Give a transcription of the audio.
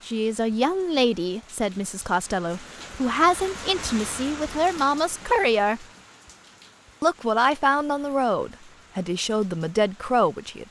"She is a young lady," said Mrs. Costello, "who has an intimacy with her mamma's courier." "Look what I found on the road," and he showed them a dead crow which he had